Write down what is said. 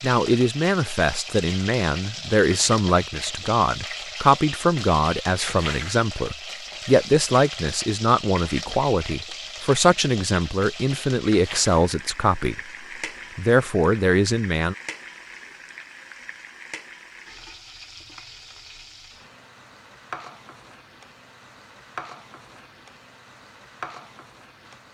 Now it is manifest that in man there is some likeness to God, copied from God as from an exemplar. Yet this likeness is not one of equality, for such an exemplar infinitely excels its copy. Therefore there is in man